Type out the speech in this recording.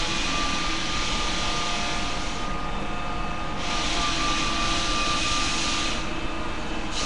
(no speech)